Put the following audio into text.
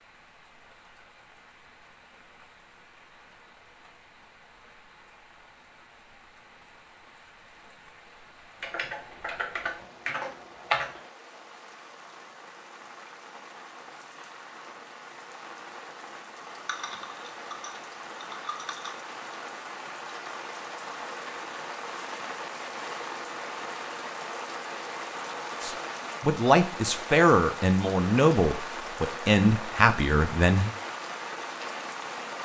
What life is fairer and more noble? What end happier than